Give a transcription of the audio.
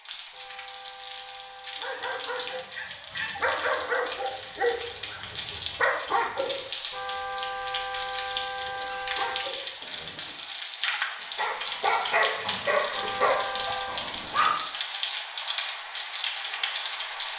(no speech)